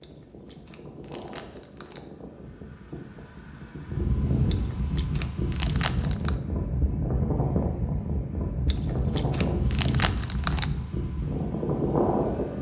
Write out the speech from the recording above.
(no speech)